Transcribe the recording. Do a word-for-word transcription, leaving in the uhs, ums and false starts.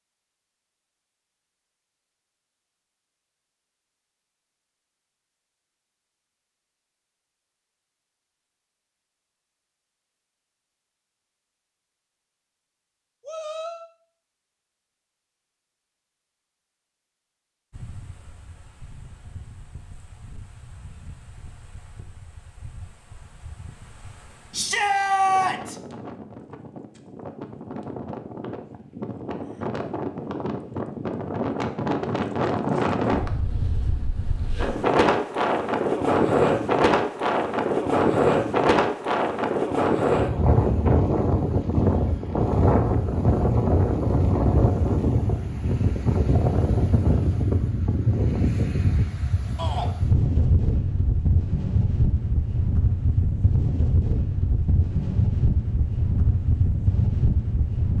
Shit!